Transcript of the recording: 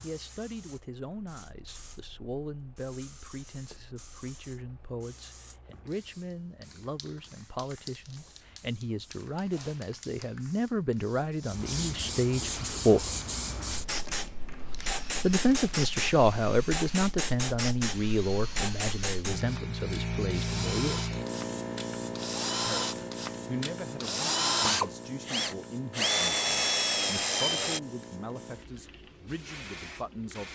He has studied with his own eyes the swollen-bellied pretenses of preachers and poets, and rich men and lovers and politicians, and he has derided them as they have never been derided on the English stage before. The defence of Mr. Shaw, however, does not depend on any real or imaginary resemblance of his plays to Molière. Who never had a wrinkle in his duty or in his uniform, methodical with malefactors, rigid with the buttons of